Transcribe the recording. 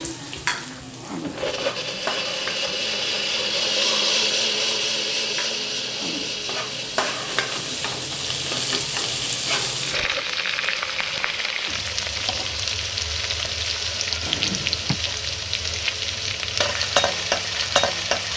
(no speech)